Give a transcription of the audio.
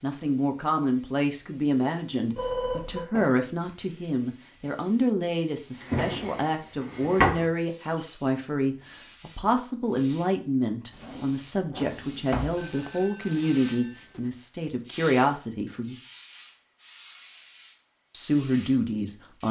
Nothing more commonplace could be imagined, but to her, if not to him, there underlay this especial act of ordinary housewifery, a possible enlightenment on the subject which had held the whole community in a state of curiosity for pursue her duties on